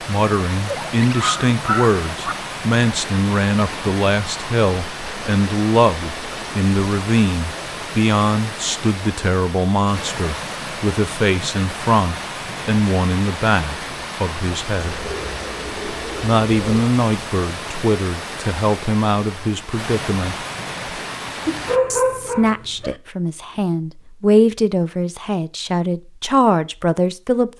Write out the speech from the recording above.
Muttering indistinct words, Manston ran up the last hill, and lo, in the ravine beyond stood the terrible monster, with a face in front and one in the back of his head. Not even the nightbird twittered to help him out of his predicament. The fox snatched it from his hand, waved it over his head, shouted, "Charge, brothers, Philip